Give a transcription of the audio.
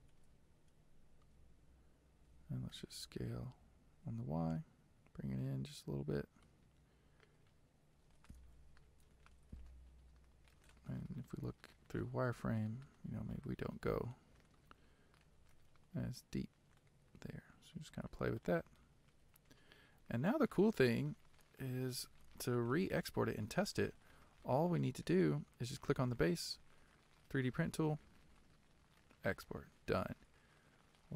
And let's just scale on the Y, bring it in just a little bit. And if we look through wireframe, you know, maybe we don't go as deep there. So just kind of play with that. And now the cool thing is to re-export it and test it. All we need to do is just click on the base, 3D print tool, export, done.